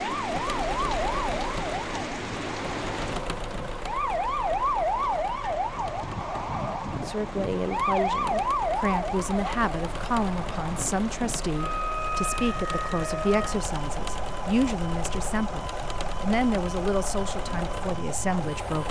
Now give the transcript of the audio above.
Circling and plunging. Cramp was in the habit of calling upon some trustee to speak at the close of the exercises, usually Mr. Semple. And then there was a little social time before the assemblage broke